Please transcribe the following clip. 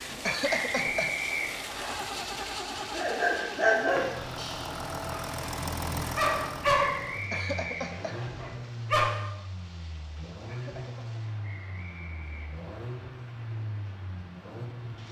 (no speech)